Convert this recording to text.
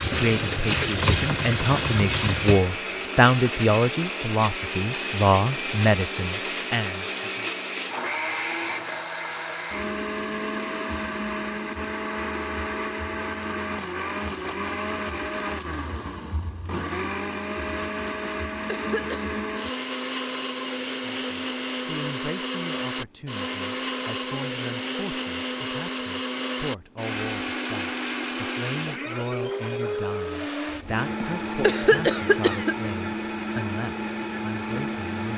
created patriotism and taught the nations war, founded theology, philosophy, law, medicine, and embracing the opportunity has formed an unfortunate attachment for it all rolled aside. The flame of royal anger died. That's how Fort Castle got its name, unless I'm breaking the news.